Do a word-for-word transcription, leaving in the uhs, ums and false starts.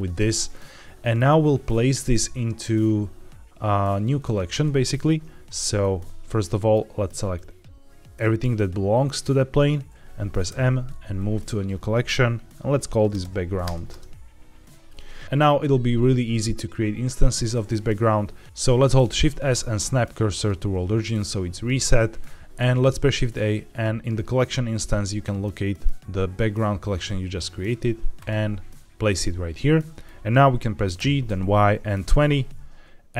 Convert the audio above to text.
with this. And now we'll place this into a new collection basically. So first of all, let's select everything that belongs to that plane and press M and move to a new collection, and let's call this background. And now it'll be really easy to create instances of this background. So let's hold Shift S and snap cursor to world origin so it's reset, and let's press Shift A, and in the collection instance you can locate the background collection you just created and place it right here. And now we can press G, then Y and twenty,